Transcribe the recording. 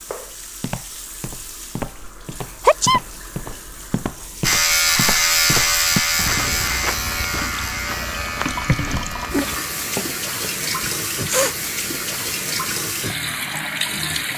(no speech)